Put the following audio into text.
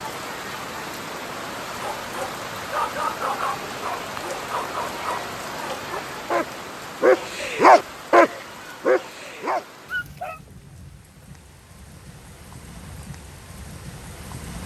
(no speech)